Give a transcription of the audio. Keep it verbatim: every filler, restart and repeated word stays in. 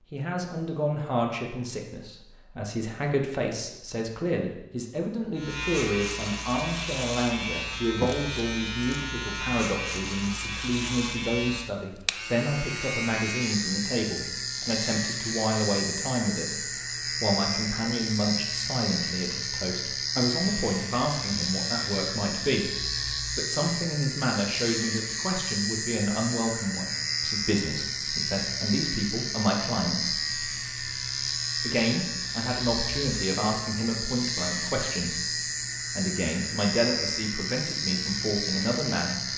He has undergone hardship and sickness, as his haggard face says clearly. It is evidently the theory of some armchair lounger who evolved all these neat little paradoxes in the seclusion of his own study. Then I picked up a magazine from the table and attempted to while away the time with it, while my companion munched silently at his toast. I was on the point of asking him what that work might be, but something in his manner showed me that the question would be an unwelcome one. "This is business," he said, "and these people are my clients." Again, I had an opportunity of asking him a point-blank question, and again my delicacy prevented me from forcing another man